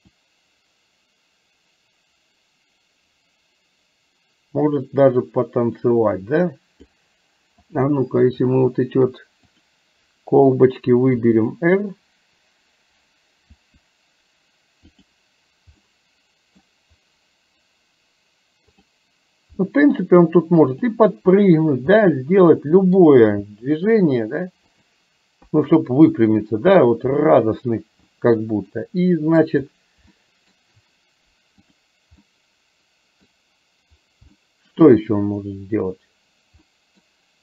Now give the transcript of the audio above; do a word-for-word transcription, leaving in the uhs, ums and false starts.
Может даже потанцевать, да? А ну-ка, если мы вот эти вот колбочки выберем R. В принципе, он тут может и подпрыгнуть, да, сделать любое движение, да, ну, чтобы выпрямиться, да, вот радостный как будто. И, значит, что еще он может сделать?